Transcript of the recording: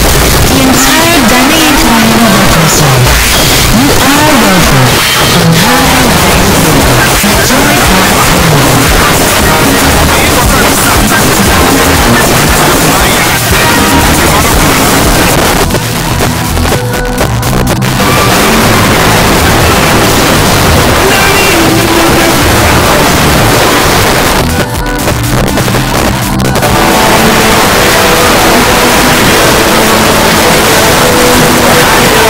The entire Dynamic Planning welcome song. You are welcome on